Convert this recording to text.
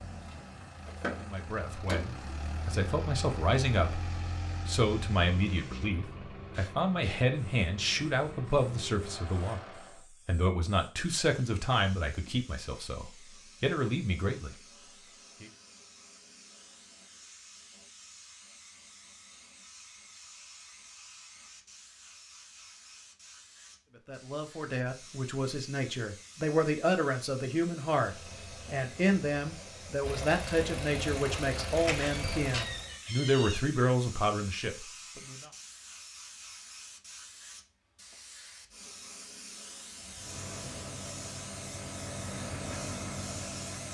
my breath when, as I felt myself rising up, so to my immediate relief, I found my head and hands shoot out above the surface of the water. And though it was not 2 seconds of time that I could keep myself so, yet it relieved me greatly. But that love for death, which was his nature, they were the utterance of the human heart, and in them there was that touch of nature which makes all men kin. I knew there were 3 barrels of powder in the ship, but knew not.